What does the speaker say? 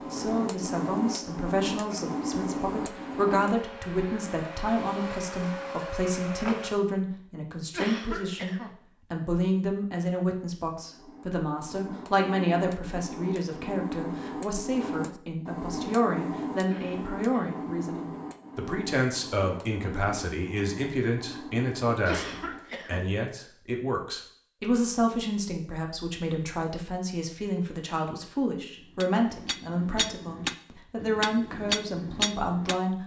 So the savants and professionals of Smith's Pocket were gathered to witness that time-honored custom of placing timid children in a constrained position and bullying them as in a witness box. But the master, like many other professed readers of character, was safer in a posteriori than a priori reasoning. The pretense of incapacity is impudent in its audacity, and yet it works. It was a selfish instinct, perhaps, which made him try to fancy his feeling for the child was foolish, romantic, and unpractical. That the round curves and plump outline